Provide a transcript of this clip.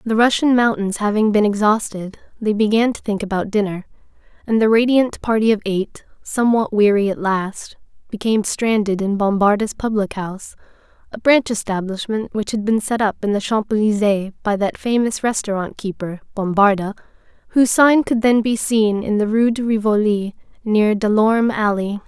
The Russian mountains having been exhausted, they began to think about dinner, and the radiant party of 8, somewhat weary at last, became stranded in Bombarda's public house, a branch establishment which had been set up in the Champs-Élysées by that famous restaurant keeper, Bombarda, whose sign could then be seen in the Rue de Rivoli, near Delorme Alley,